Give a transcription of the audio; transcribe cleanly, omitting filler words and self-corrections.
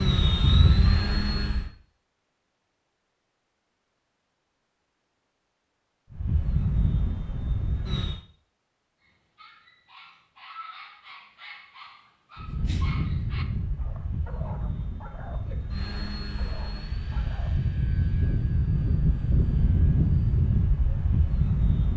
(no speech)